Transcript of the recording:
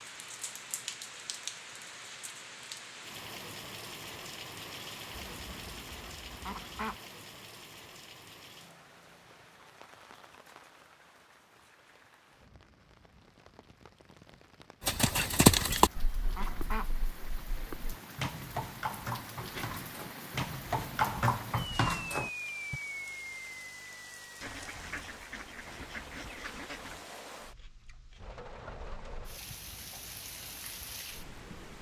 (no speech)